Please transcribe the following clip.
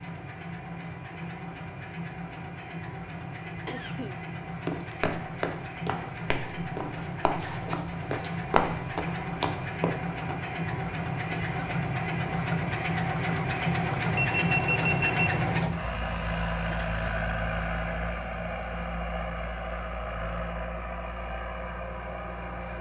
(no speech)